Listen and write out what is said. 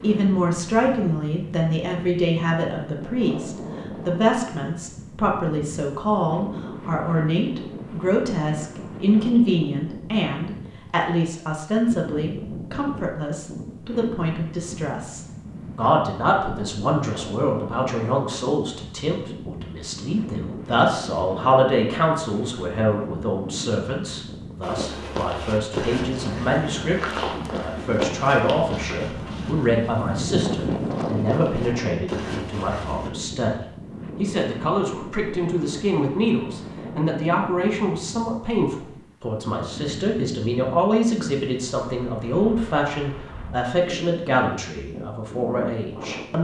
Even more strikingly than the everyday habit of the priest, the vestments, properly so called, are ornate, grotesque, inconvenient, and, at least ostensibly, comfortless to the point of distress. God did not put this wondrous world about your young souls to tempt or to mislead them. Thus, all holiday councils were held with old servants. Thus, my first pages of manuscript, when I first tried authorship, were read by my sister and never penetrated into my father's study. He said the colors were pricked into the skin with needles, and that the operation was somewhat painful. Towards my sister, his demeanor always exhibited something of the old-fashioned, affectionate gallantry of a former age.